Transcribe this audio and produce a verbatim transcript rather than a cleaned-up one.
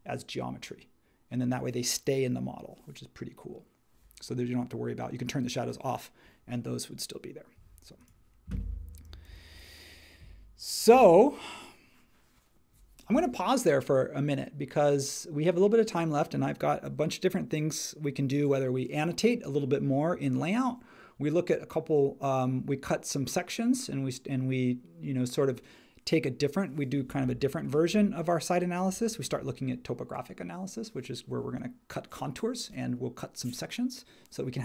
as geometry. And then that way they stay in the model, which is pretty cool. So that you don't have to worry about, you can turn the shadows off and those would still be there. So, so I'm going to pause there for a minute because we have a little bit of time left and I've got a bunch of different things we can do, whether we annotate a little bit more in layout, we look at a couple, um, we cut some sections and we, and we, you know, sort of take a different, we do kind of a different version of our site analysis. We start looking at topographic analysis, which is where we're going to cut contours and we'll cut some sections so we can